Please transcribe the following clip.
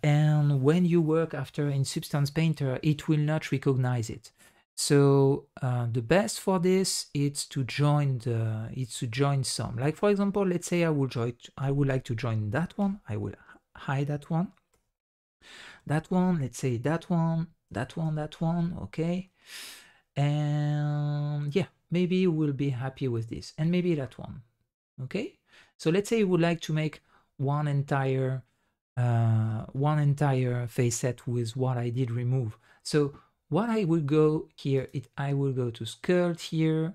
and when you work after in Substance Painter, it will not recognize it. So the best for this is to join some. Like for example, let's say I would like to join that one. I will hide that one. That one, let's say that one, okay. And yeah, maybe we'll be happy with this, and maybe that one, okay. So let's say you would like to make one entire facet with what I did remove. So what I will go here, I will go to sculpt here,